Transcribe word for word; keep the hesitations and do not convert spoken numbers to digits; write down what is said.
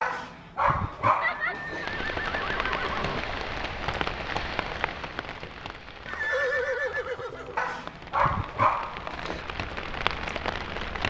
(no speech)